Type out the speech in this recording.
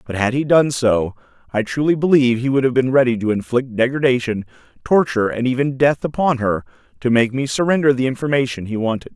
But had he done so, I truly believe he would have been ready to inflict degradation, torture, and even death upon her to make me surrender the information he wanted.